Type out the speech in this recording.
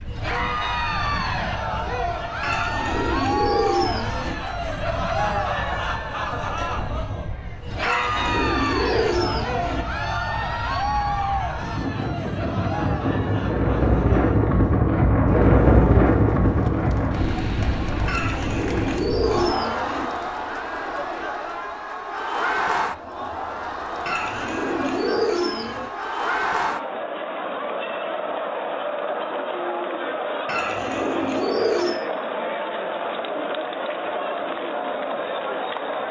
(no speech)